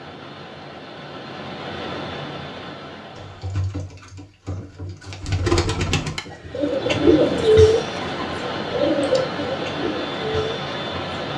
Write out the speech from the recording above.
(no speech)